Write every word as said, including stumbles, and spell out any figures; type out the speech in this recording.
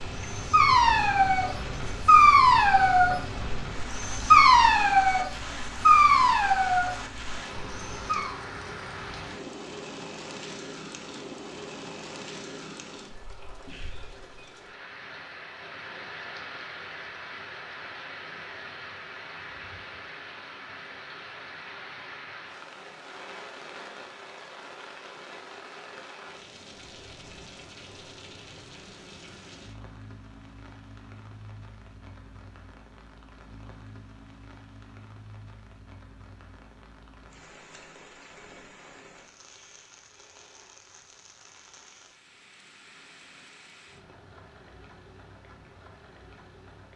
(no speech)